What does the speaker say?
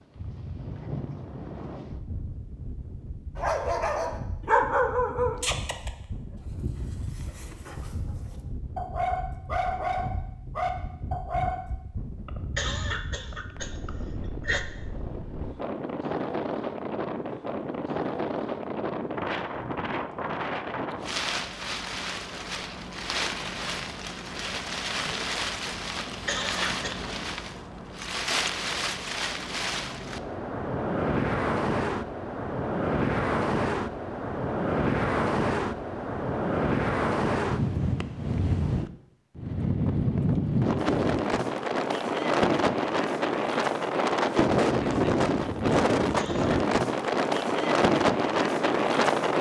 (no speech)